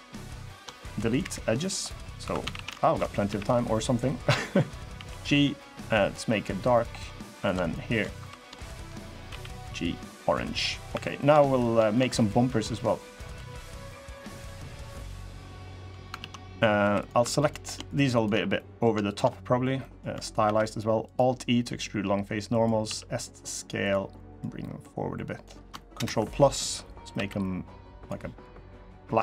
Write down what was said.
delete edges. So, oh, got plenty of time or something. G, let's make it dark, and then here, G, orange. Okay, now we'll make some bumpers as well. I'll select these. Will be a bit over the top probably, stylized as well. Alt-E to extrude long face normals, S to scale, bring them forward a bit. Control+, let's make them like a